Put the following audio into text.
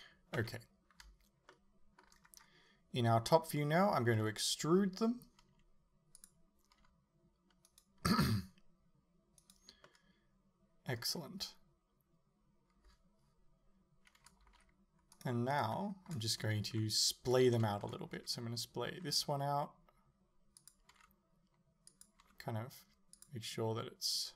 Okay. In our top view now, I'm going to extrude them. Excellent. And now I'm just going to splay them out a little bit. So I'm going to splay this one out. Kind of make sure that it's